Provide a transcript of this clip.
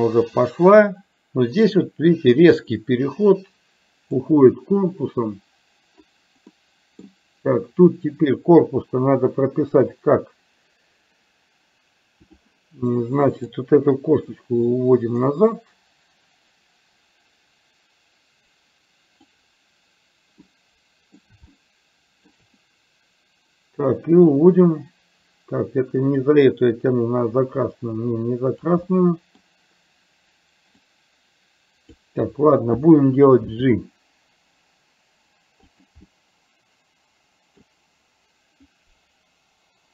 уже пошла. Но здесь вот видите, резкий переход уходит корпусом. Так, тут теперь корпус-то надо прописать как. Значит, вот эту косточку уводим назад. Так, и уводим. Так, это не за эту я тяну на за красную, не за красную. Так, ладно, будем делать G.